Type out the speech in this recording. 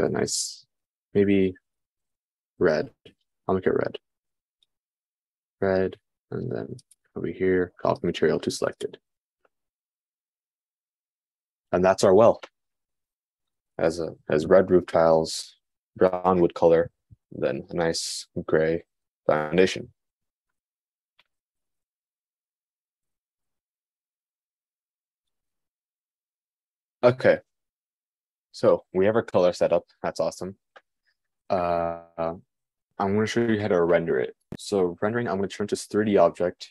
a nice, maybe red. I'll make it red. Red, and then over here, copy material to selected. And that's our well. As red roof tiles, brown wood color, then a nice gray foundation. Okay, so we have our color set up. That's awesome. I'm going to show you how to render it. So rendering, I'm going to turn to 3D object,